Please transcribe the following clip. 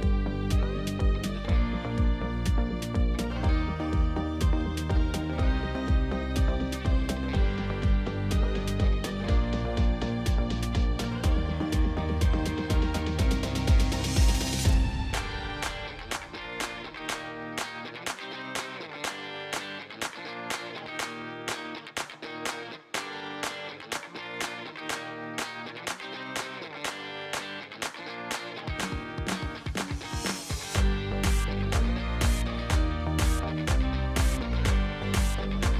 (no speech)